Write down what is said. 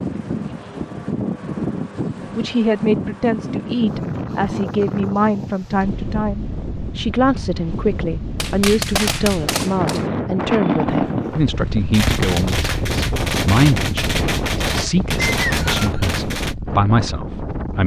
which he had made pretense to eat as he gave me mine from time to time. She glanced at him quickly, unused to his tone of command, and turned with him, instructing him to go on with his business. My intention was to seek this information by myself.